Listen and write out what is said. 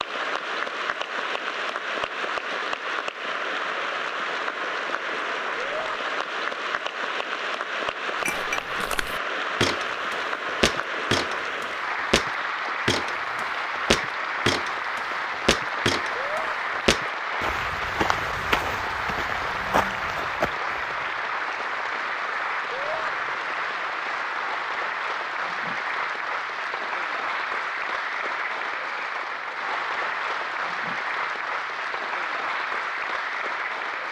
(no speech)